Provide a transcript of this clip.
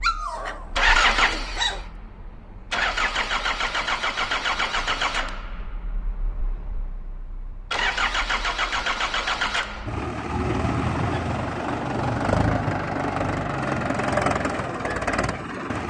(no speech)